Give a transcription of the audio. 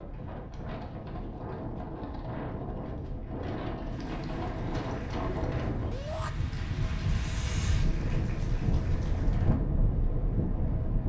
(no speech)